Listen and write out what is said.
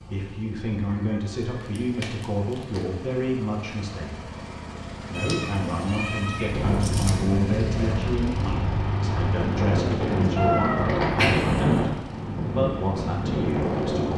If you think I'm going to sit up for you, Mr. Caudle, you're very much mistaken. No, and I'm not going to get out of my warm bed to let you in. I don't dress because you're one. I don't. But what's that to you, Mr. Caudle?